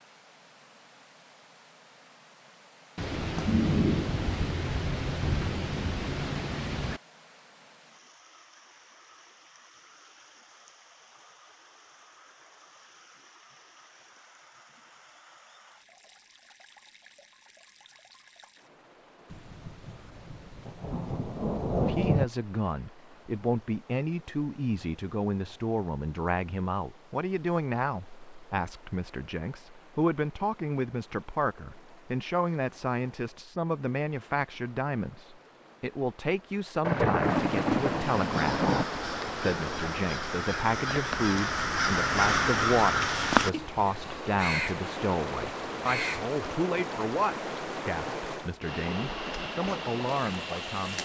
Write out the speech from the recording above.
He has a gun. It won't be any too easy to go in the storeroom and drag him out." "What are you doing now?" asked Mr. Jenks, who had been talking with Mr. Parker, and showing that scientist some of the manufactured diamonds. "It will take you some time to get to a telegraph," said Mr. Jenks, as a package of food and a flask of water was tossed down to the stowaway. "Oh, too late for what?" gasped Mr. Damon, somewhat alarmed by Tom's